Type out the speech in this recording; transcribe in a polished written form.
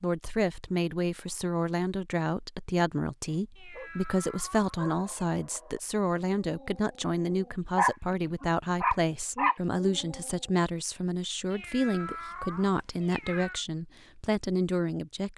Lord Thrift made way for Sir Orlando Drought at the Admiralty, because it was felt on all sides that Sir Orlando could not join the new composite party without high place, from allusion to such matters from an assured feeling that he could not, in that direction, plant an enduring objection.